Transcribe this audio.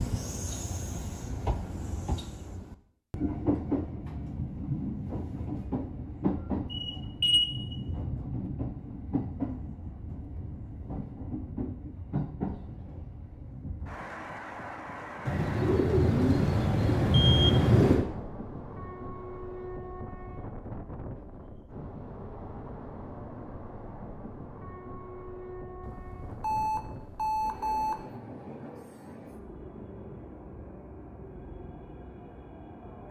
(no speech)